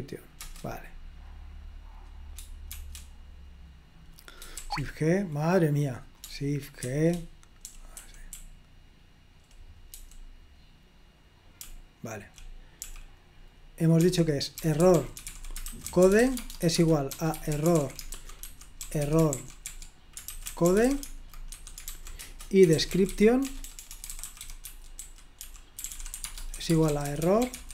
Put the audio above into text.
Vale. Shift G, madre mía. Shift G. Vale. Hemos dicho que es error code es igual a error code y description es igual a error